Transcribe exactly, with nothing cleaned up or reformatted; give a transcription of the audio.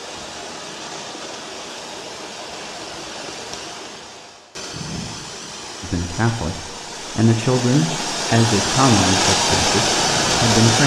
been Catholic, and the children, as is common in such cases, had been trained